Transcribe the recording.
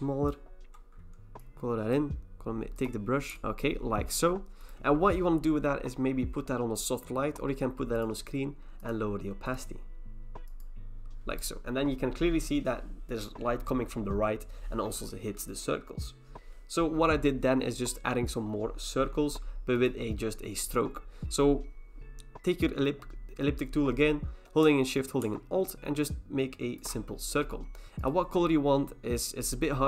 smaller. Color that in. Take the brush, okay, like so. And what you want to do with that is maybe put that on a soft light, or you can put that on the screen and lower the opacity. Like so. And then you can clearly see that there's light coming from the right and also hits the circles. So what I did then is just adding some more circles, but with just a stroke. So take your elliptic tool again, holding in Shift, holding in Alt, and just make a simple circle. And what color you want is, it's a bit hard